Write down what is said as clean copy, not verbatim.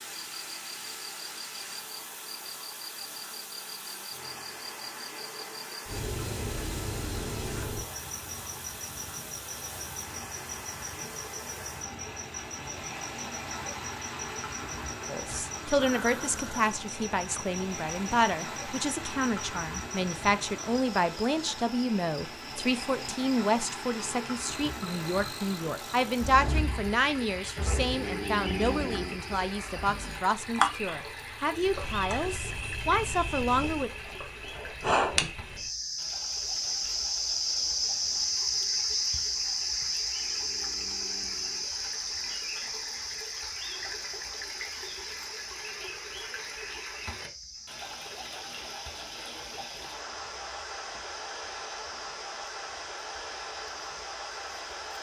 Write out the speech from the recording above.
Children avert this catastrophe by exclaiming bread and butter, which is a counter-charm, manufactured only by Blanche W. Moe, 314 West 42nd Street, New York, New York. I've been doctoring for 9 years for same and found no relief until I used a box of Rossman's Cure. Have you, Piles? Why suffer longer with...